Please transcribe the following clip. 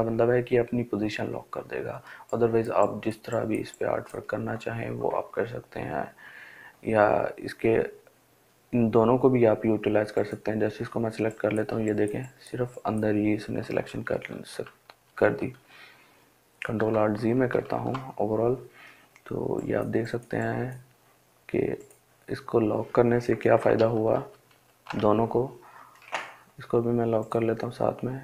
मतलब है कि अपनी पोजीशन लॉक कर देगा। अदरवाइज़ आप जिस तरह भी इस पे आर्ट वर्क करना चाहें वो आप कर सकते हैं, या इसके इन दोनों को भी आप यूटिलाइज़ कर सकते हैं। जैसे इसको मैं सिलेक्ट कर लेता हूँ, ये देखें सिर्फ अंदर ही इसने सिलेक्शन कर दी। Ctrl+Alt+Z में करता हूँ ओवरऑल, तो ये आप देख सकते हैं कि इसको लॉक करने से क्या फ़ायदा हुआ दोनों को। इसको भी मैं लॉक कर लेता हूँ साथ में।